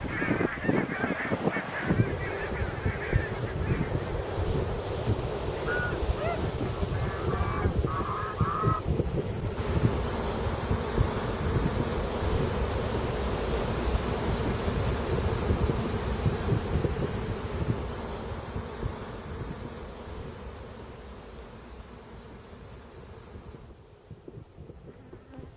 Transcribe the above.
(no speech)